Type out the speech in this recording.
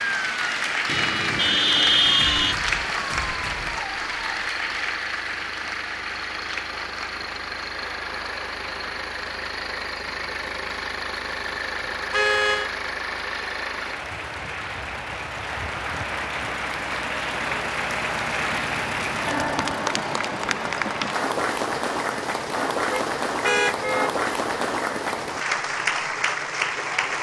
(no speech)